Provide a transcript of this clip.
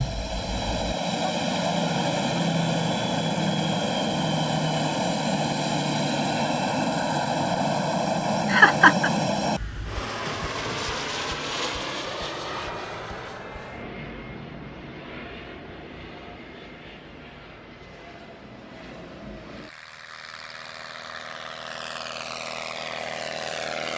(no speech)